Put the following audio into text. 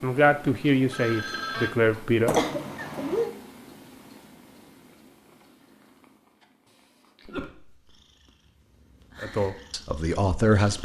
I'm glad to hear you say it, declared Peter. That's all. Of the author has